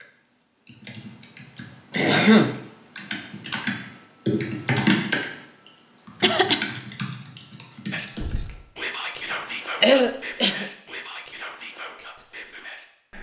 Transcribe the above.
(no speech)